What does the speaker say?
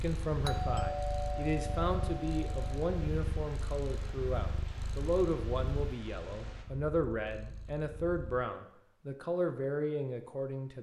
Taken from her thigh. It is found to be of one uniform color throughout. The load of one will be yellow, another red, and a third brown, the color varying according to